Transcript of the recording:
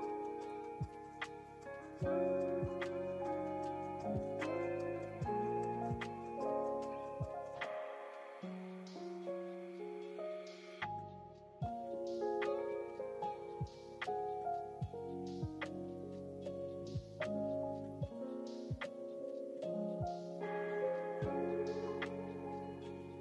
(no speech)